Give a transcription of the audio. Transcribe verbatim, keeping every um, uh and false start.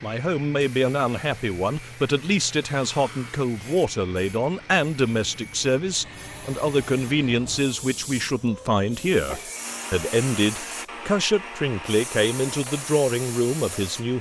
My home may be an unhappy one, but at least it has hot and cold water laid on, and domestic service, and other conveniences which we shouldn't find here. Had ended, Cushat Trinkley came into the drawing room of his new